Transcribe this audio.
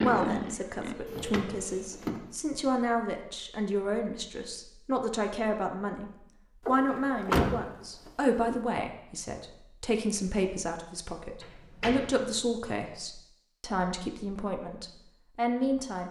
Well then, said Cuthbert between kisses, since you are now rich, and your own mistress, not that I care about the money, why not marry me at once? Oh, by the way, he said, taking some papers out of his pocket, I looked up the Saul case. Time to keep the appointment. And meantime,